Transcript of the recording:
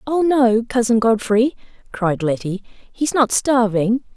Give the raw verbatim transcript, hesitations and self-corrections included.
"Oh no, Cousin Godfrey," cried Letty, "he's not starving."